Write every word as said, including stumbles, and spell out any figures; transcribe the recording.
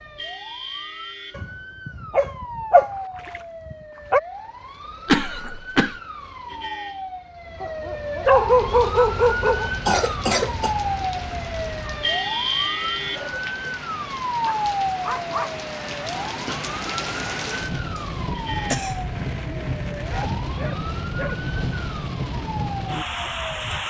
(no speech)